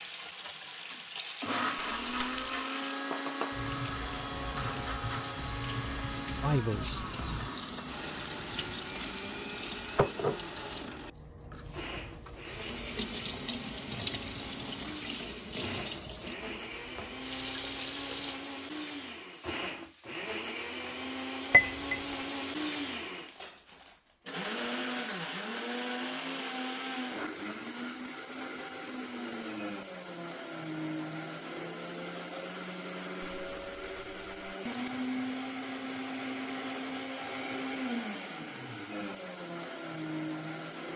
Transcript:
Rivals.